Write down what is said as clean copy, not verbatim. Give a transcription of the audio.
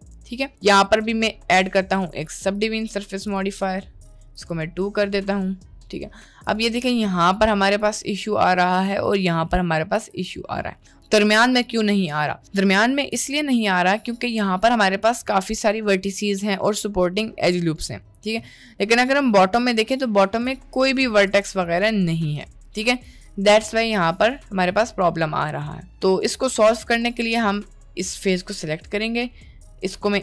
ठीक है। यहाँ पर भी मैं ऐड करता हूँ एक सब डिवीजन सरफेस मॉडिफायर, इसको मैं 2 कर देता हूँ, ठीक है। अब ये देखें यहाँ पर हमारे पास इशू आ रहा है और यहाँ पर हमारे पास इशू आ रहा है। दरमियान में क्यों नहीं आ रहा? दरमियान में इसलिए नहीं आ रहा क्योंकि यहाँ पर हमारे पास काफ़ी सारी वर्टिसेस हैं और सपोर्टिंग एज लूप्स हैं, ठीक है। लेकिन अगर हम बॉटम में देखें तो बॉटम में कोई भी वर्टेक्स वगैरह नहीं है, ठीक है। दैट्स वाई यहाँ पर हमारे पास प्रॉब्लम आ रहा है। तो इसको सॉल्व करने के लिए हम इस फेज को सिलेक्ट करेंगे, इसको मैं